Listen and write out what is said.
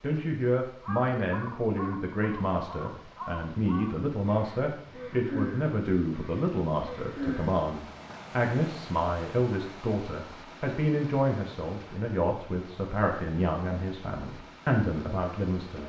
Don't you hear my men call you the Great Master, and me the Little Master? It would never do for the Little Master to command. Agnes, my eldest daughter, has been enjoying herself in a yacht with Sir Paraffin Young and his family. Camden, about Livingston.